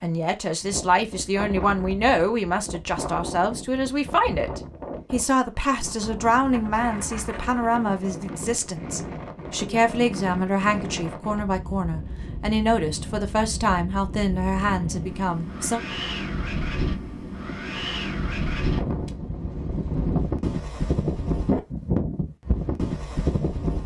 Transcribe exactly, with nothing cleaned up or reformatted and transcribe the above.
And yet, as this life is the only one we know, we must adjust ourselves to it as we find it. He saw the past as a drowning man sees the panorama of his existence. She carefully examined her handkerchief corner by corner, and he noticed for the first time how thin her hands had become. So